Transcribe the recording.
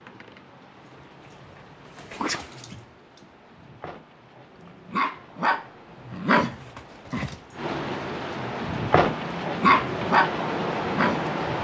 (no speech)